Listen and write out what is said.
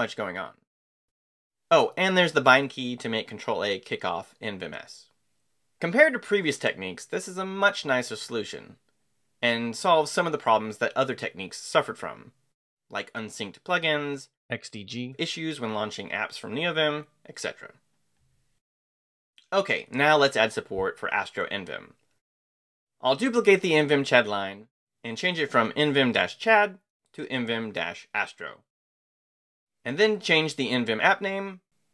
much going on. Oh, and there's the bind key to make Control-A kick off in VimS. Compared to previous techniques, this is a much nicer solution, and solves some of the problems that other techniques suffered from, like unsynced plugins, XDG issues when launching apps from NeoVim, etc. Okay, now let's add support for Astro NVim. I'll duplicate the NVim Chad line and change it from NVim-Chad to NVim-Astro. And then change the NVim app name